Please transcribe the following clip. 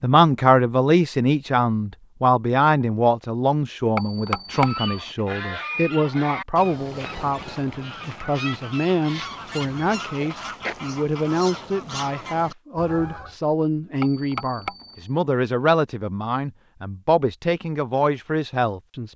The man carried a valise in each hand, while behind him walked a longshoreman with a trunk on his shoulder. It was not probable that Pop scented the presence of man, for in that case he would have announced it by half-uttered, sullen, angry bark. His mother is a relative of mine, and Bob is taking a voyage for his health.